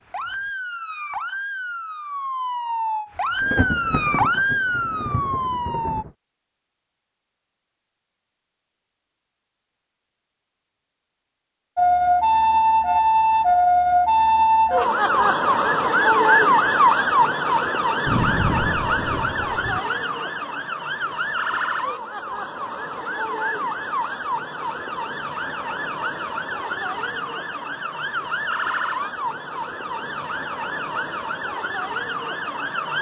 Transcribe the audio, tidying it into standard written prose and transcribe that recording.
(no speech)